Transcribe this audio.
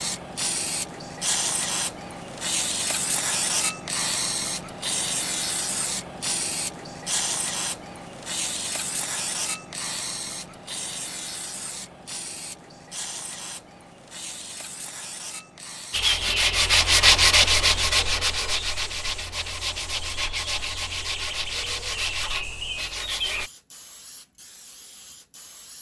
(no speech)